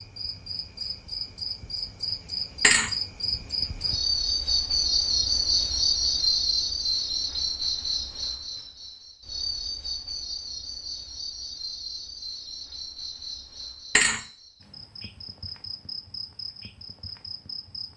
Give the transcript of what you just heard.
(no speech)